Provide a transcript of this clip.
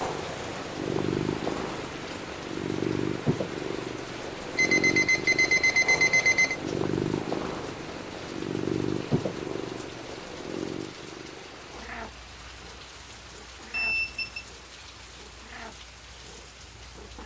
(no speech)